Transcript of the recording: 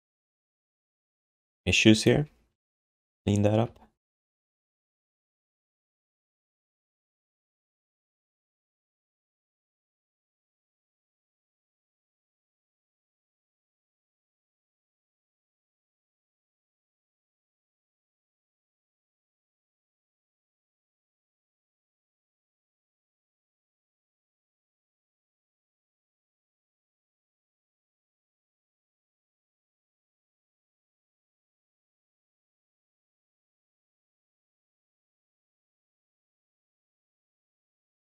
issues here. Clean that up.